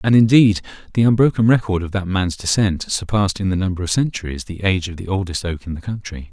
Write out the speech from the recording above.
And indeed, the unbroken record of that man's descent surpassed in the number of centuries the age of the oldest oak in the country.